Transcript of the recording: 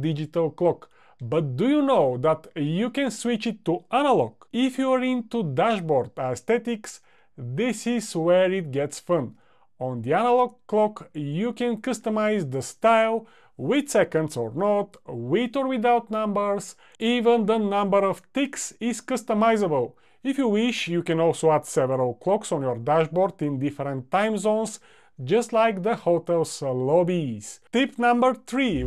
digital clock. But do you know that you can switch it to analog? If you're into dashboard aesthetics, this is where it gets fun. On the analog clock, you can customize the style, with seconds or not, with or without numbers. Even the number of ticks is customizable. If you wish, you can also add several clocks on your dashboard in different time zones, just like the hotel's lobbies. Tip number 3.